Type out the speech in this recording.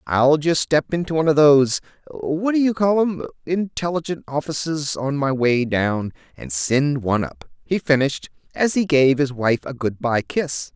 I'll just step into one of those, what do you call them, intelligent offices on my way down and send one up," he finished as he gave his wife a goodbye kiss.